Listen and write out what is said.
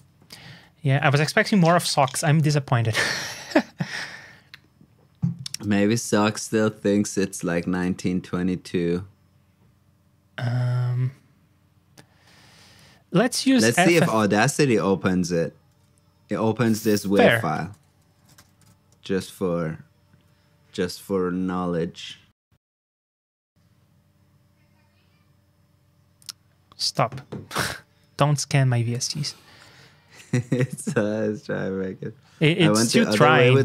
Yeah, I was expecting more of Socks. I'm disappointed. Maybe Socks still thinks it's like 1922. Let's see if Audacity opens it. It opens this WAV file. Just for knowledge. Stop. Don't scan my VSTs. It's trying to make it. It's too trying.